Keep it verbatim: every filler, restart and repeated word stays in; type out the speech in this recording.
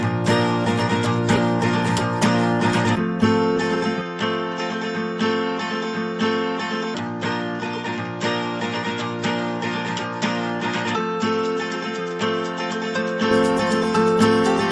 (no speech)